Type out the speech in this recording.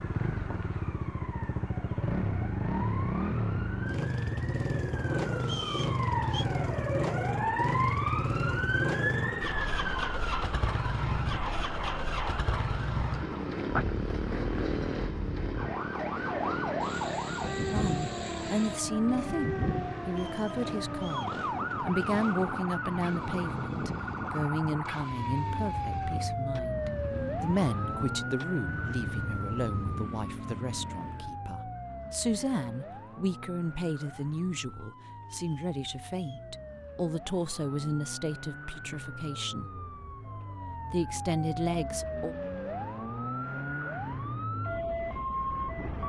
And had seen nothing. He recovered his car and began walking up and down the pavement, going and coming in perfect peace of mind. The men quitted the room, leaving her alone with the wife of the restaurant keeper. Suzanne, weaker and paler than usual, seemed ready to faint. All the torso was in a state of putrefaction. The extended legs